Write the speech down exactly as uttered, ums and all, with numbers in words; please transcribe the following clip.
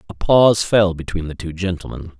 A pause fell between the two gentlemen.